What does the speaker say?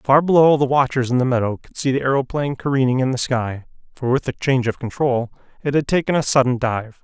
Far below, the watchers in the meadow could see the aeroplane careening in the sky, for with the change of control, it had taken a sudden dive.